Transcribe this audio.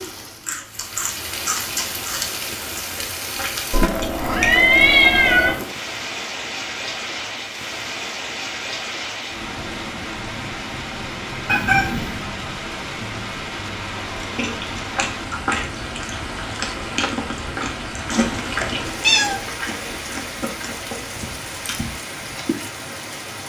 (no speech)